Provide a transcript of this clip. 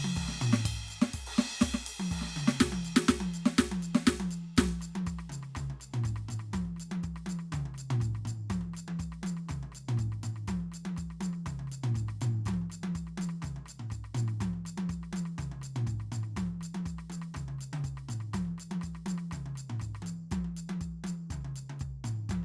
(no speech)